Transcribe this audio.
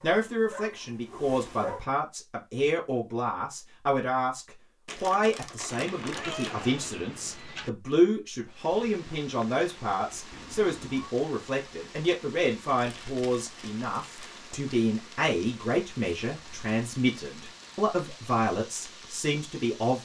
Now, if the reflection be caused by the parts of air or glass, I would ask why, at the same obliquity of incidence, the blue should wholly impinge on those parts so as to be all reflected, and yet the red find pores enough to be in a great measure transmitted. The colour of violets seems to be of